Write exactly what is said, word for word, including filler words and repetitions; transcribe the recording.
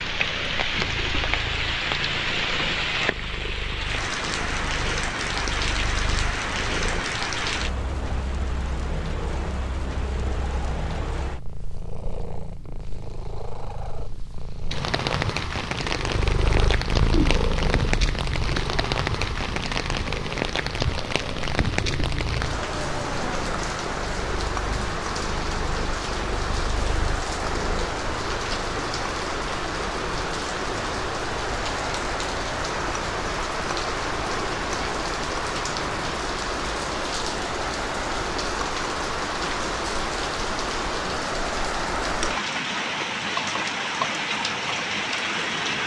(no speech)